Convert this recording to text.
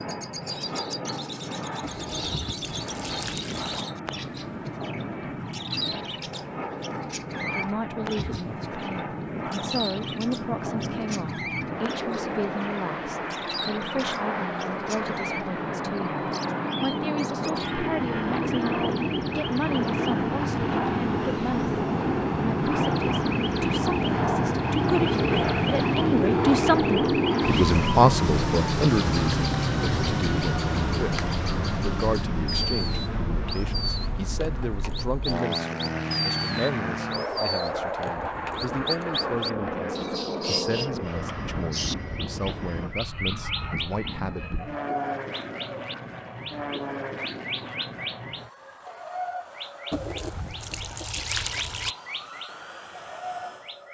They might believe it not, and so when the Proxenes came on, each more severe than the last, they were pushed by him and floated as pagans to him. "My theory is a sort of parody of a maxim that I get money my son honestly if I can with good manners. My precept is, do something, my sister, do good if you can, but at any rate do something." It was impossible for 100 reasons for him to do what he did. With regard to the exchange of communications, he said there was a drunken minister, Mr. Manlius, I have ascertained, was the only clergyman present. He said his mass each morning, himself wearing vestments, his white habit